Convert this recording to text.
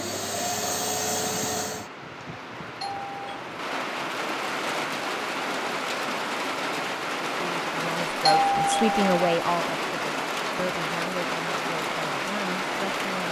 Sweeping away all of the